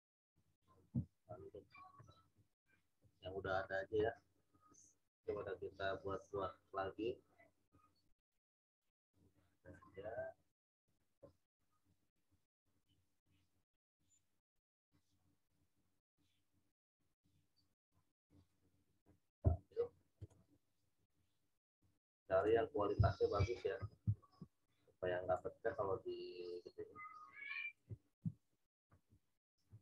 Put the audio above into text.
Yang udah ada aja ya. Coba kita buat lagi. Ya. Cari yang kualitasnya bagus ya, supaya nggak pecah kalau di gitu.